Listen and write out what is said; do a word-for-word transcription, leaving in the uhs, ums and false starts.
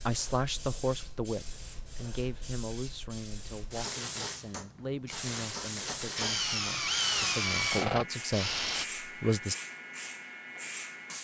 I slashed the horse with the whip, and gave him a loose rein until walking in the sand lay between us and the diminishing light. The signal, but without success, was the